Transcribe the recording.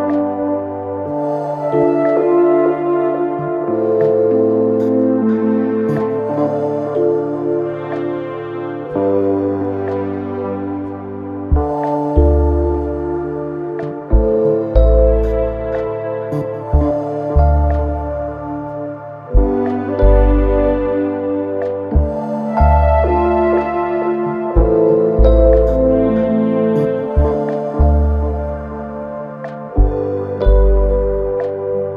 (no speech)